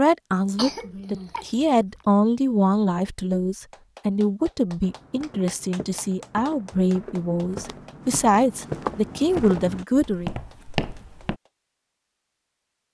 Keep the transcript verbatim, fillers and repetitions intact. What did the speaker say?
Fred answered that he had only one life to lose, and it would be interesting to see how brave he was. Besides, the king would have Goodary.